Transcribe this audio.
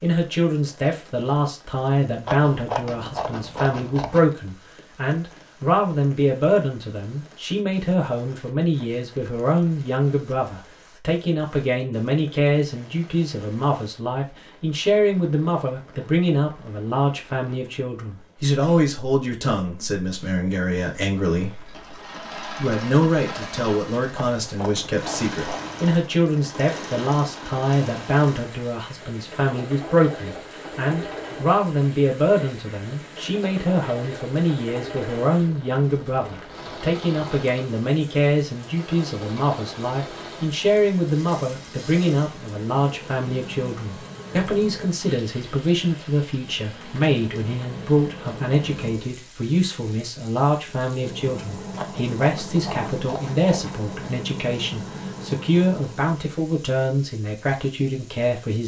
In her children's death the last tie that bound her to her husband's family was broken, and, rather than be a burden to them, she made her home for many years with her own younger brother, taking up again the many cares and duties of a mother's life in sharing with the mother the bringing up of a large family of children. "You should always hold your tongue," said Miss Berengaria angrily. "You had no right to tell what Lord Conniston wished kept secret." In her children's death the last tie that bound her to her husband's family was broken, and, rather than be a burden to them, she made her home for many years with her own younger brother, taking up again the many cares and duties of a mother's life in sharing with the mother the bringing up of a large family of children. Japanese considers his provision for the future made when he has brought up and educated for usefulness a large family of children. He invests his capital in their support and education, secure of bountiful returns in their gratitude and care for his